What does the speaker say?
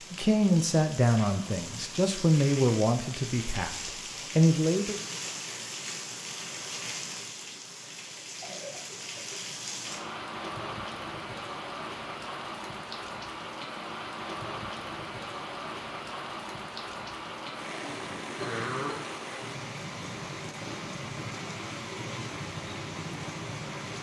He came and sat down on things just when they were wanted to be tapped, and he laid it.